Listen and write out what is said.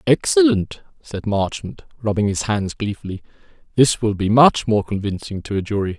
"Excellent," said Marchmont, rubbing his hands gleefully. "This will be much more convincing to a jury.